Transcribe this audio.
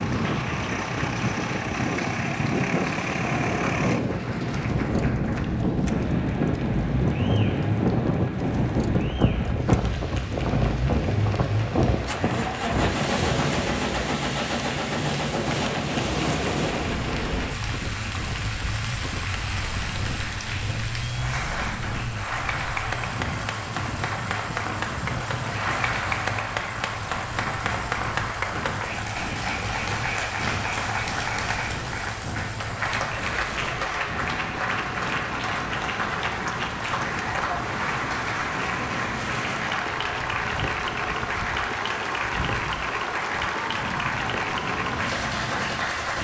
(no speech)